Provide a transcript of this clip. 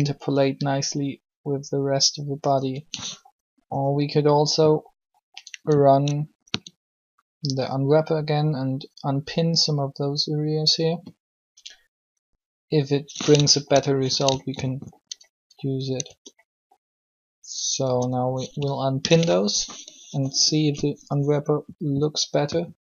interpolate nicely with the rest of the body. Or we could also run the unwrapper again and unpin some of those areas here. If it brings a better result, we can use it. So now we will unpin those and see if the unwrapper looks better.